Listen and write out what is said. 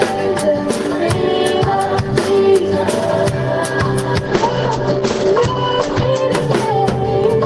(no speech)